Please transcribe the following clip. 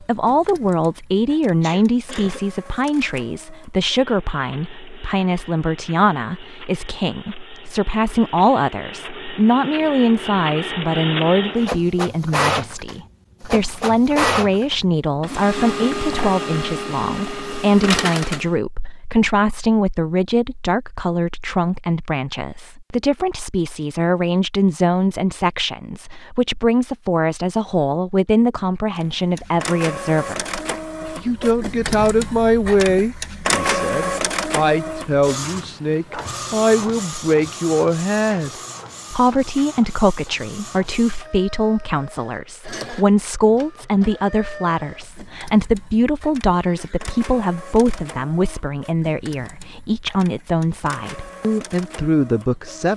Of all the world's 80 or 90 species of pine trees, the sugar pine, Pinus lambertiana, is king, surpassing all others, not merely in size, but in lordly beauty and majesty. Their slender, grayish needles are from 8 to 12 inches long and inclined to droop, contrasting with the rigid, dark-colored trunk and branches. The different species are arranged in zones and sections, which brings the forest as a whole within the comprehension of every observer. "You don't get out of my way," he said. "I tell you, Snake, I will break your head." Poverty and coquetry are two fatal counselors. One scolds and the other flatters, and the beautiful daughters of the people have both of them whispering in their ear, each on its own side. And through the book 7